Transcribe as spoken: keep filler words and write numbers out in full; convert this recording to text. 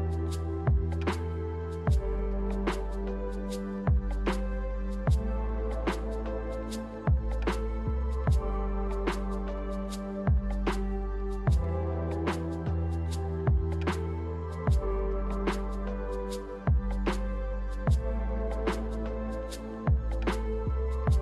(no speech)